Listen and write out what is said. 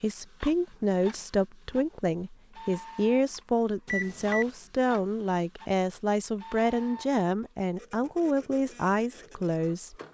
His pink nose stopped twinkling, his ears folded themselves down like a slice of bread and jam, and Uncle Wiggily's eyes closed.